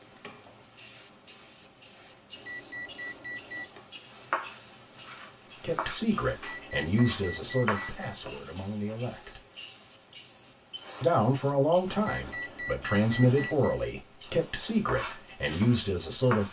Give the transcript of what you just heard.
Kept secret and used as a sort of password among the elect. Down for a long time, but transmitted orally, kept secret and used as a sort of